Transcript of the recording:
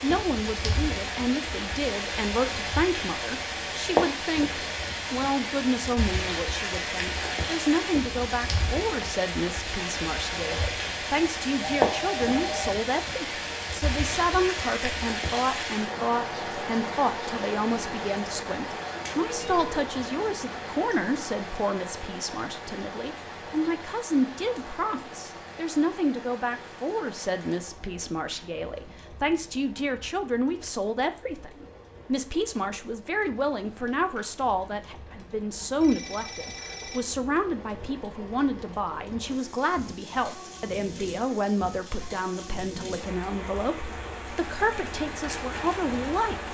No one would believe it, and if they did, and wrote to thank Mother, she would think, well, goodness only knew what she would think. "There's nothing to go back for," said Miss Peasemarsh gaily. "Thanks to you dear children, we've sold everything." So they sat on the carpet and thought and thought and thought till they almost began to squint. "My stall touches yours at the corner," said poor Miss Peasemarsh timidly, "and my cousin did promise." "There's nothing to go back for," said Miss Peasemarsh gaily. "Thanks to you dear children, we've sold everything." Miss Peasemarsh was very willing, for now her stall, that had been so neglected, was surrounded by people who wanted to buy, and she was glad to be helped, said Anthea, when Mother put down the pen to lick an envelope. "The carpet takes us wherever we like,"